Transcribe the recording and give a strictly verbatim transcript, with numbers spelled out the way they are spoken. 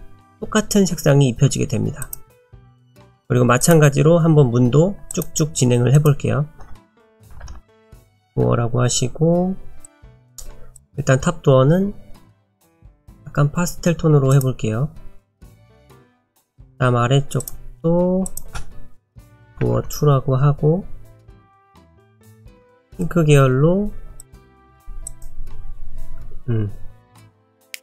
똑같은 색상이 입혀지게 됩니다. 그리고 마찬가지로 한번 문도 쭉쭉 진행을 해 볼게요. 도어라고 하시고, 일단 탑 도어는 약간 파스텔 톤으로 해 볼게요. 다음 아래쪽도 도어 이라고 하고, 핑크 계열로 음